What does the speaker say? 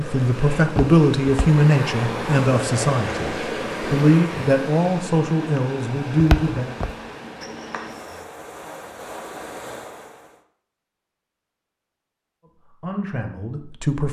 in the perfectibility of human nature and of society. Believe that all social ills will do that. Untrammeled to perfection.